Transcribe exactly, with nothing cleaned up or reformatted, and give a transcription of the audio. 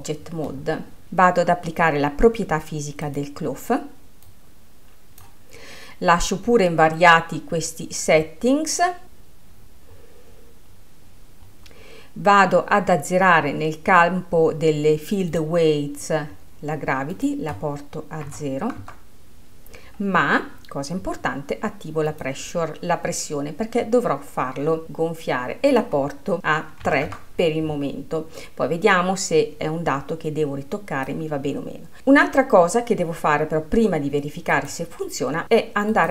Jet Mode. Vado ad applicare la proprietà fisica del cloth. Lascio pure invariati questi settings. Vado ad azzerare nel campo delle field weights la gravity, la porto a zero, ma, cosa importante, attivo la pressure, la pressione, perché dovrò farlo gonfiare, e la porto a tre per il momento. Poi vediamo se è un dato che devo ritoccare, mi va bene o meno. Un'altra cosa che devo fare però prima di verificare se funziona è andare